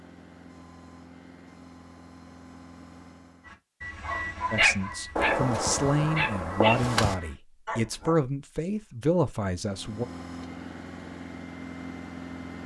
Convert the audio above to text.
Essence from a slain and rotting body. Its fervent faith vilifies us.